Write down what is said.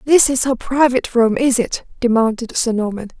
"This is her private room, is it?" demanded Sir Norman.